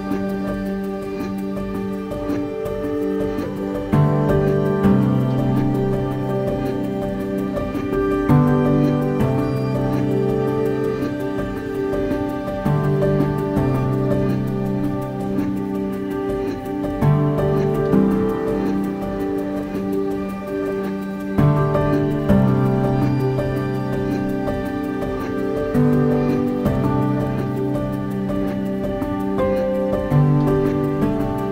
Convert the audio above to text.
(no speech)